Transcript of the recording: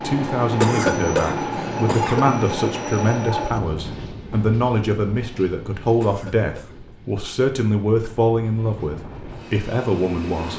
2,000 years ago that, with the command of such tremendous powers, and the knowledge of a mystery that could hold off death, was certainly worth falling in love with, if ever woman was.